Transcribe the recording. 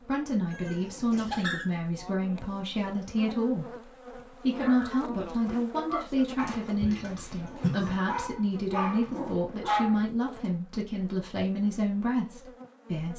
Brandon, I believe, saw nothing of Mary's growing partiality at all. He could not help but find her wonderfully attractive and interesting, and perhaps it needed only the thought that she might love him to kindle a flame in his own breast, fierce